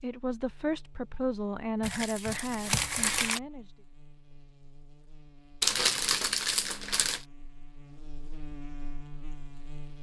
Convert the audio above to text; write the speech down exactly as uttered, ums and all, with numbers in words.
It was the first proposal Anna had ever had, and she managed it.